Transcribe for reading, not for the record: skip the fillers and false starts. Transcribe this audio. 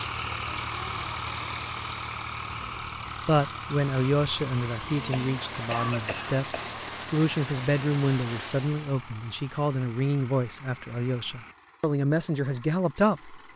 But when Alyosha and Rakitin reached the bottom of the steps, Grushenka's bedroom window was suddenly opened, and she called in a ringing voice after Alyosha. "Darling, a messenger has galloped up!"